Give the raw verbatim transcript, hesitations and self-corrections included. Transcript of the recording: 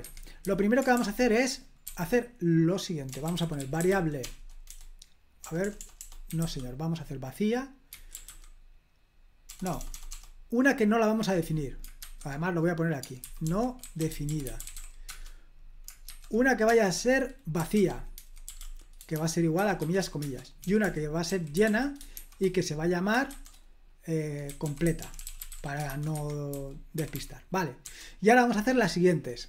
Lo primero que vamos a hacer es hacer lo siguiente. Vamos a poner variable, a ver, no señor, vamos a hacer vacía, no, una que no la vamos a definir, además lo voy a poner aquí, no definida, una que vaya a ser vacía, que va a ser igual a comillas, comillas, y una que va a ser llena y que se va a llamar eh, completa, para no despistar, vale. Y ahora vamos a hacer las siguientes.